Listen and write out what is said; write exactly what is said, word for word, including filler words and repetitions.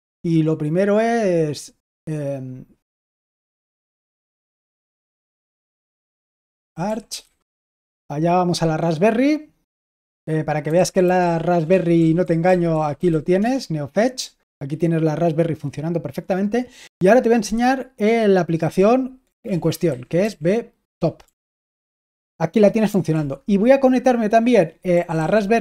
Y lo primero es... Eh, Arch. Allá vamos a la Raspberry. Eh, para que veas que en la Raspberry, no te engaño, aquí lo tienes, NeoFetch. Aquí tienes la Raspberry funcionando perfectamente. Y ahora te voy a enseñar eh, la aplicación en cuestión, que es B Top. Aquí la tienes funcionando. Y voy a conectarme también eh, a la Raspberry